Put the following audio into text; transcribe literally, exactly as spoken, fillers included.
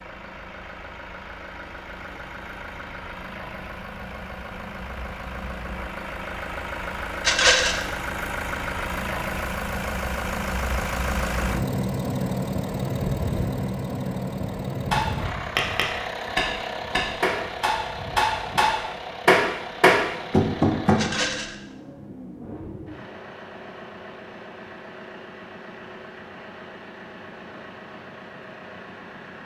(no speech)